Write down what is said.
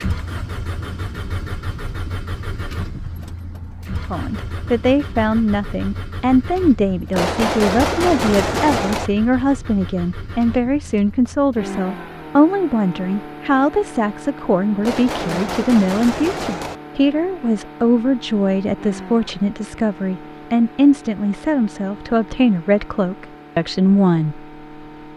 pond, but they found nothing. And then Dame Ilse gave up the idea of ever seeing her husband again, and very soon consoled herself, only wondering how the sacks of corn were to be carried to the mill in future. Peter was overjoyed at this fortunate discovery, and instantly set himself to obtain a red cloak. Section 1.